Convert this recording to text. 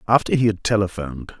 After he had telephoned,